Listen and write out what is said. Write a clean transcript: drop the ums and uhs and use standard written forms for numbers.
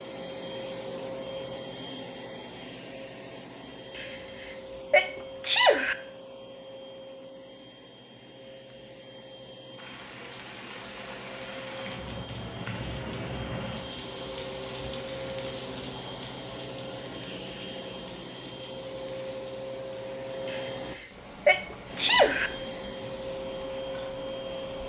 Phew. Phew.